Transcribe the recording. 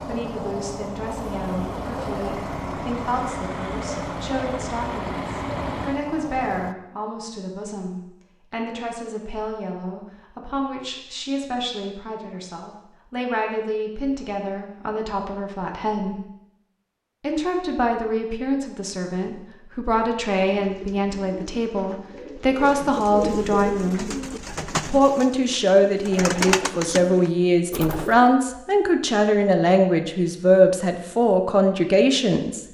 Ladybirds in dressing gown, perfume, pink felt slippers, showed its stockings. Her neck was bare, almost to the bosom, and the tresses of pale yellow, upon which she especially prided herself, lay raggedly pinned together on the top of her flat head. Interrupted by the reappearance of the servant, who brought a tray and began to lay the table, they crossed the hall to the drawing-room. Portmanteau showed that he had lived for several years in France and could chatter in a language whose verbs had 4 conjugations.